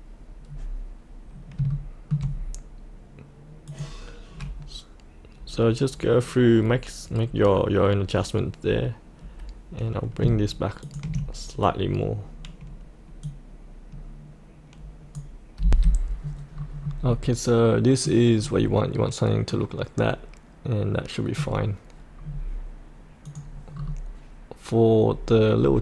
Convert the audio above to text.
So just go through, make your own adjustment there, and I'll bring this back slightly more. Okay, so this is what you want. You want something to look like that, and that should be fine. For the little